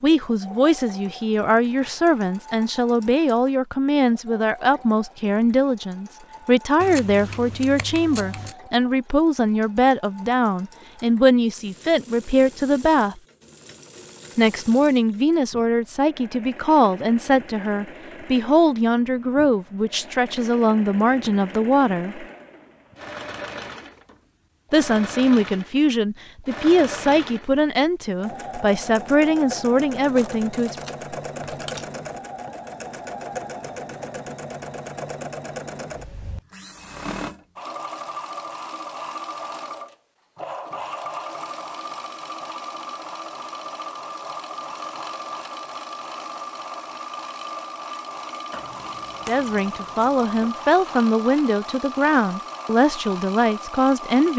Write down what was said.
We whose voices you hear are your servants, and shall obey all your commands with our utmost care and diligence. Retire therefore to your chamber, and repose on your bed of down, and when you see fit repair to the bath." Next morning Venus ordered Psyche to be called, and said to her, "Behold yonder grove, which stretches along the margin of the water." This unseemly confusion the pious Psyche put an end to by separating and sorting everything to its endeavoring to follow him, fell from the window to the ground. Celestial delights caused envy